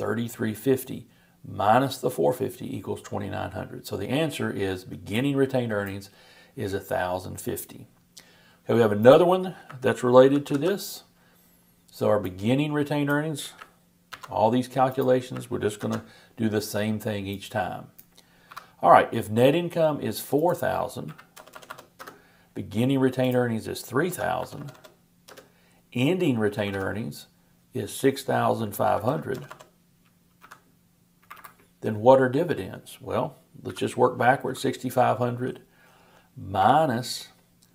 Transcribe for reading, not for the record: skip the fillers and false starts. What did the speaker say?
$3,350 minus the $450 equals $2,900. So the answer is beginning retained earnings is $1,050. Okay, we have another one that's related to this. So our beginning retained earnings, all these calculations, we're just going to do the same thing each time. All right, if net income is $4,000, beginning retained earnings is $3,000, ending retained earnings is $6,500, then what are dividends? Well, let's just work backwards. $6,500 minus